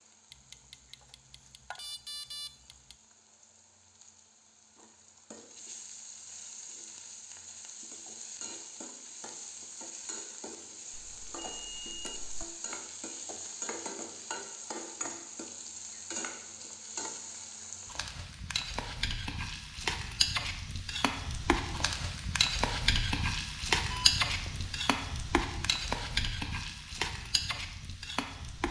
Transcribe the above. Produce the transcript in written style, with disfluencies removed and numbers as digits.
(no speech)